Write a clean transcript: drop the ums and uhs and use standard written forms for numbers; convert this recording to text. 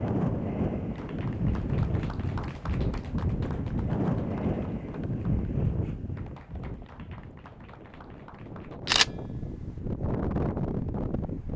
(no speech)